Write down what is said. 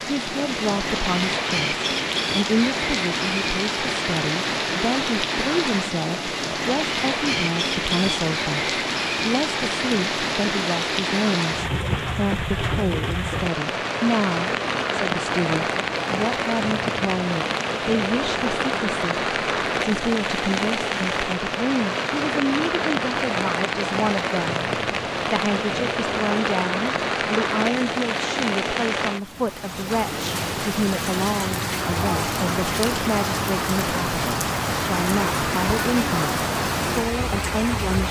His head dropped upon his chest, and in this position he paced the study, then he threw himself, dressed as he was, upon a sofa. Less asleep than he racked his limbs, cramped with cold and steady. "Now," said the steward, "what have you to tell me?" "They wish for secrecy, since we are to converse in a private room." He was immediately recognized as one of them. The handkerchief was thrown down, and the iron-heeled shoe replaced on the foot of the wretch to whom it belonged. Arrest as the first magistrate in the capital shall not, by her infamy, soil an unblemished